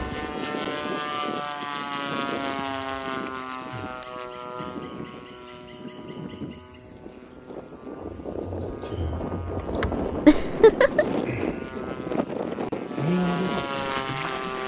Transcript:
(no speech)